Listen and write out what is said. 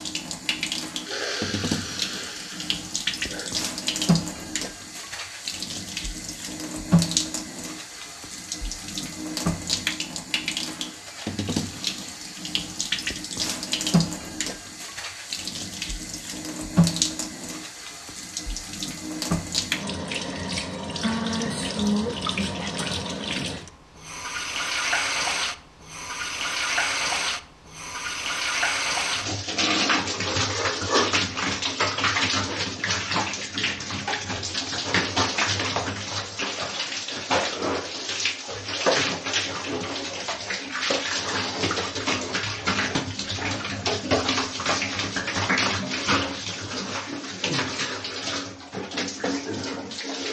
(no speech)